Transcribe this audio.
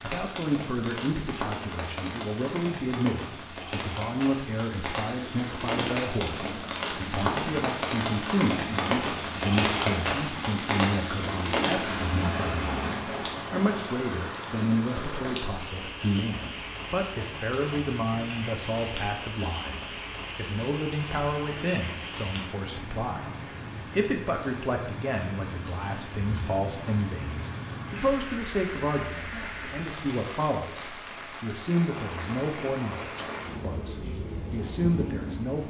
Without going further into the calculation, it will readily be admitted that the volume of air inspired and expired by a horse, the quantity of oxygen consumed by him, as the necessary heat against the amount of carbonic acid emitted by the lungs, are much greater than in the respiratory process in man. But if verily the mind thus all passive lies, if no living power within its own force supplies, if it but reflect again like a glass things false and vain, suppose for the sake of argument, and to see what follows, we assume that there is no foreknowledge,